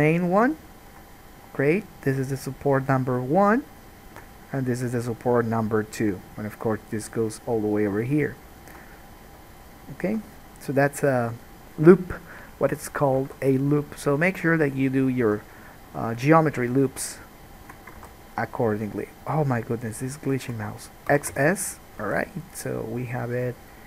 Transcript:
main one. Great. This is the support number 1, and this is the support number 2, and of course this goes all the way over here. Okay, so that's a loop, what it's called a loop. So make sure that you do your geometry loops accordingly. Oh my goodness, this glitchy mouse. XS. Alright, so we have it